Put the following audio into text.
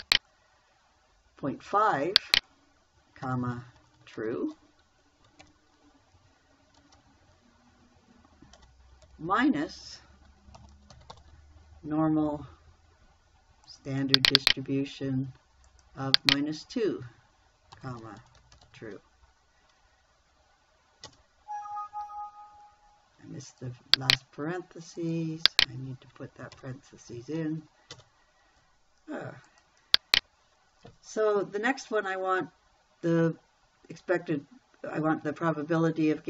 0.5, comma, true, minus normal standard distribution of -2, comma, true. I missed the last parentheses. I need to put that parentheses in. So the next one, I want the probability of